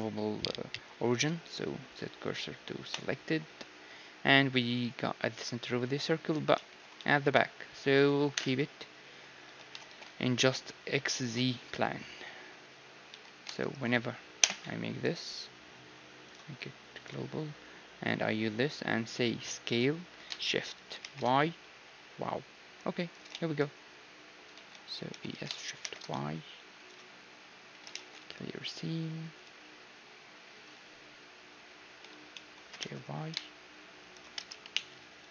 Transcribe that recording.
origin, so set cursor to selected, and we got at the center of the circle but at the back, so we'll keep it in just XZ plan. So whenever I make this, make it global, and I use this and say scale shift Y. Wow, okay, here we go. So ES shift Y, clear scene, JY,